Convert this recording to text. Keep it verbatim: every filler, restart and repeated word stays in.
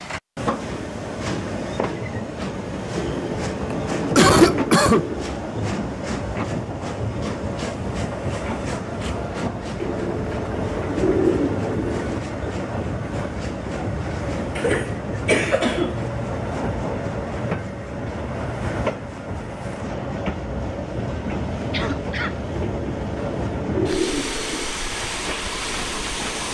(no speech)